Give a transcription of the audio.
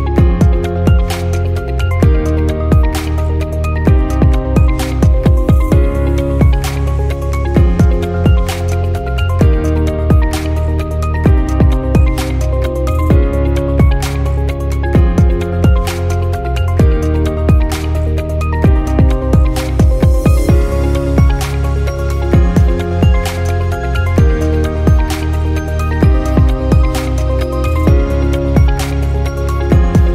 (no speech)